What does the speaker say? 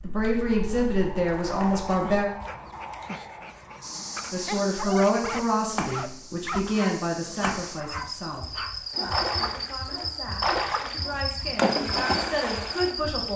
The bravery exhibited there was almost barbaric, the sort of heroic ferocity which began by the sacrifice of self. With a common sack and dry skins we got a stead of good bushelfuls